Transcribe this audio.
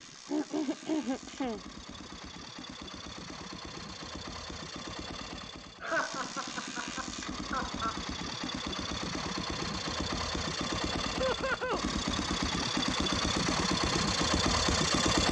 (no speech)